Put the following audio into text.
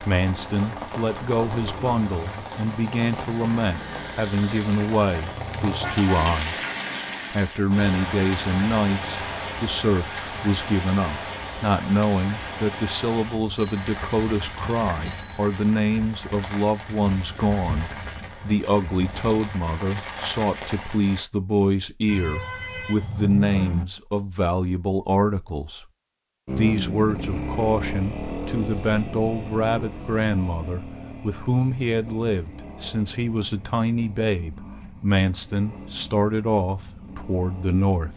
Manston let go his bundle and began to lament having given away his 2 eyes. After many days and nights, the search was given up, not knowing that the syllables of a Dakota's cry are the names of loved ones gone. The ugly toad mother sought to please the boy's ear with the names of valuable articles. These words of caution to the bent old rabbit grandmother with whom he had lived since he was a tiny babe, Manston started off toward the north.